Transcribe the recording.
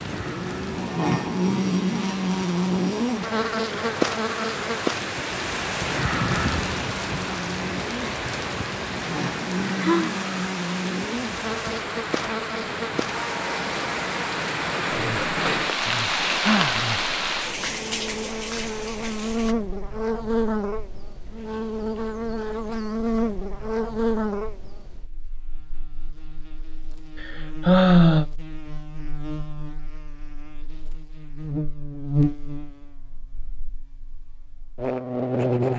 (no speech)